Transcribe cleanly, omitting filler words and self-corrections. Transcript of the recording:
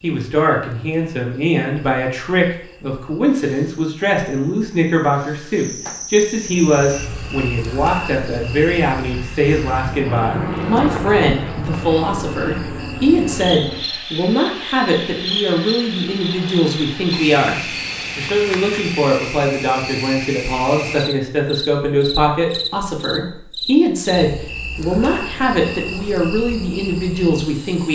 He was dark and handsome and, by a trick of coincidence, was dressed in loose knickerbocker suit, just as he was when he had walked up that very avenue to say his last goodbye. My friend, the philosopher, he had said, "We'll not have it that we are really the individuals we think we are." "We're certainly looking for it," replied the doctor, glancing at Paul and stuffing his stethoscope into his pocket. Philosopher, he had said, "We'll not have it that we are really the individuals we think we are."